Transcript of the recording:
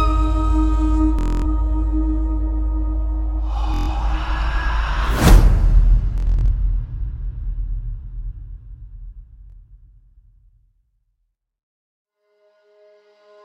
(no speech)